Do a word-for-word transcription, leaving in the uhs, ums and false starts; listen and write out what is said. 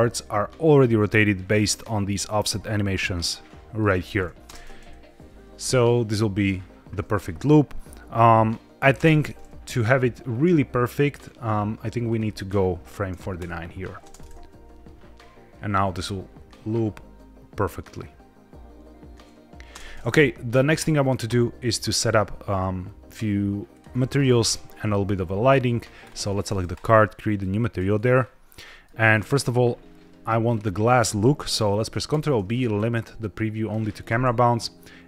parts are already rotated based on these offset animations right here. So this will be the perfect loop. Um, I think to have it really perfect, um, I think we need to go frame forty-nine here. And now this will loop perfectly. Okay, the next thing I want to do is to set up a um, few materials and a little bit of a lighting. So let's select the card, create a new material there. And first of all, I want the glass look, so let's press control B, limit the preview only to camera bounds.